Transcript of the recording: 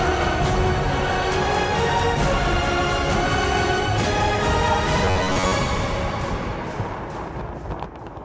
(no speech)